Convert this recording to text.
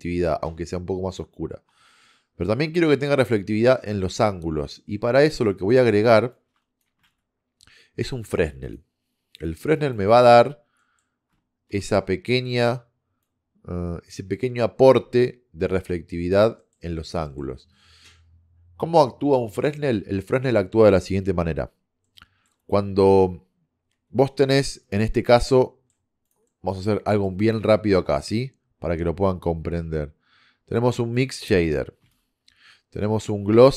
reflectividad, aunque sea un poco más oscura. Pero también quiero que tenga reflectividad en los ángulos. Y para eso lo que voy a agregar es un Fresnel. El Fresnel me va a dar ese pequeño aporte de reflectividad en los ángulos. ¿Cómo actúa un Fresnel? El Fresnel actúa de la siguiente manera. Cuando vos tenés, en este caso, vamos a hacer algo bien rápido acá, ¿sí? Para que lo puedan comprender. Tenemos un Mix Shader. Tenemos un Gloss